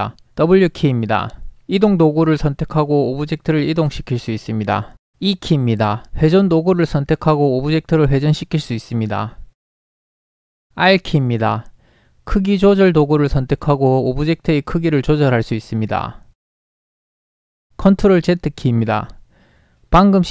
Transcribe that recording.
W키입니다. 이동 도구를 선택하고 오브젝트를 이동시킬 수 있습니다. E키입니다. 회전 도구를 선택하고 오브젝트를 회전시킬 수 있습니다. R키입니다. 크기 조절 도구를 선택하고 오브젝트의 크기를 조절할 수 있습니다. Ctrl Z키입니다. 방금